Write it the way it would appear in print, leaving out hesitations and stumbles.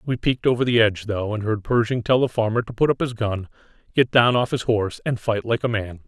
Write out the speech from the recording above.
We peeked over the edge, though, and heard Pershing tell the farmer to put up his gun, get down off his horse, and fight like a man.